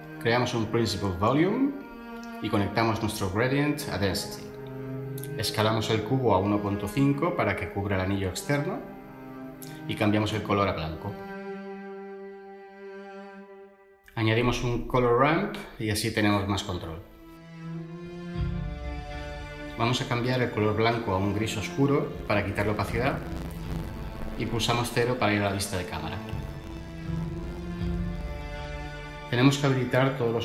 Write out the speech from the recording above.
Creamos un Principal Volume y conectamos nuestro Gradient a Density. Escalamos el cubo a 1.5 para que cubra el anillo externo y cambiamos el color a blanco. Añadimos un Color Ramp y así tenemos más control. Vamos a cambiar el color blanco a un gris oscuro para quitar la opacidad y pulsamos 0 para ir a la vista de cámara. Tenemos que habilitar todos los